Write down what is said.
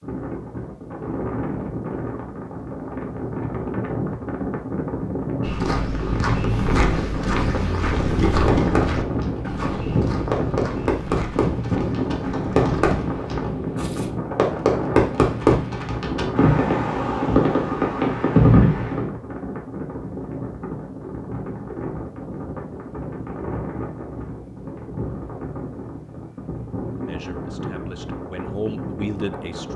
Established when Holm wielded a